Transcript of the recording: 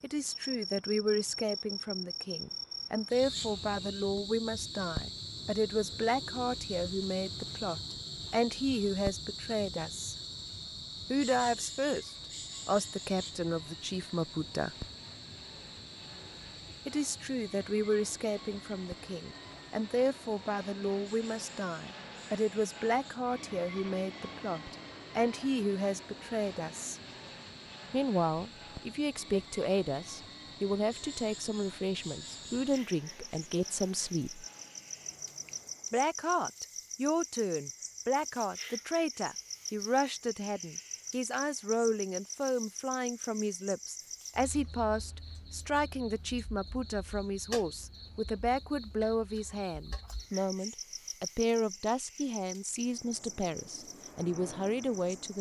It is true that we were escaping from the king, and therefore by the law we must die. But it was Blackheart here who made the plot, and he who has betrayed us." "Who dives first?" asked the captain of the chief Maputa. "It is true that we were escaping from the king, and therefore by the law we must die. But it was Blackheart here who made the plot, and he who has betrayed us." "Meanwhile, if you expect to aid us, you will have to take some refreshments, food and drink, and get some sleep." "Blackheart, your turn. Blackheart, the traitor." He rushed at Hadden, his eyes rolling and foam flying from his lips, as he passed, striking the chief Maputa from his horse with a backward blow of his hand. Moment, a pair of dusky hands seized Mr. Parris, and he was hurried away to the